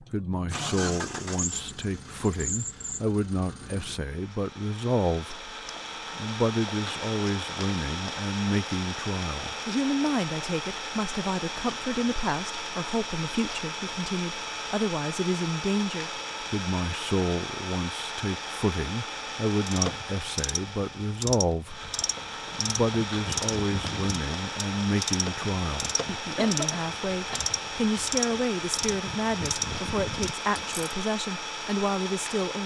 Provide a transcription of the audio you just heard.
Could my soul once take footing, I would not essay, but resolve. But it is always learning and making trial. The human mind, I take it, must have either comfort in the past or hope in the future, he continued. Otherwise it is in danger. Could my soul once take footing, I would not essay, but resolve. But it is always learning and making trial. Keep the enemy halfway. Can you scare away the spirit of madness before it takes actual possession, and while it is still